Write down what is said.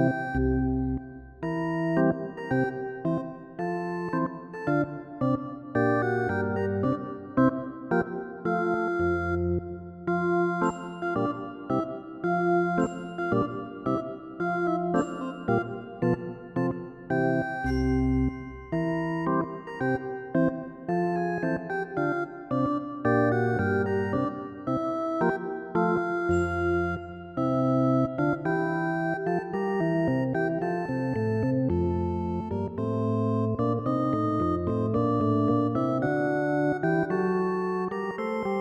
(no speech)